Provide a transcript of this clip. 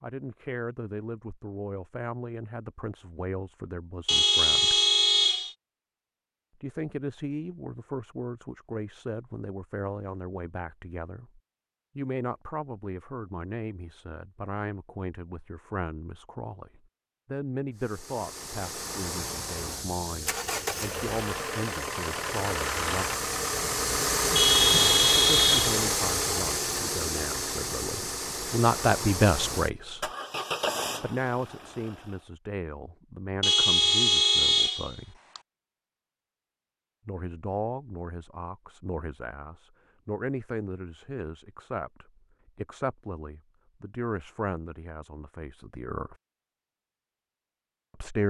I didn't care that they lived with the royal family and had the Prince of Wales for their bosom friend. "Do you think it is he?" were the first words which Grace said when they were fairly on their way back together. "You may not probably have heard my name," he said, "but I am acquainted with your friend, Miss Crawley." Then many bitter thoughts passed through Mrs. Dale's mind, and she almost envied Miss Crawley, her mother. "This is the only time for lunch to go now," said Lily. "Will not that be best, Grace?" But now, as it seemed to Mrs. Dale, the man had come to do this noble thing. Nor his dog, nor his ox, nor his ass, nor anything that is his except Lily, the dearest friend that he has on the face of the earth. Upstairs